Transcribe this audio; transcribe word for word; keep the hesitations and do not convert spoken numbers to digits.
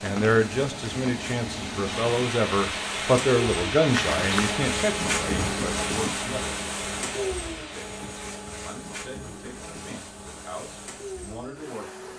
And there are just as many chances for a fellow as ever, but they're a little gun shy and you can't catch them right, but it works better. Instead, you take the man to the house, you wanted to work.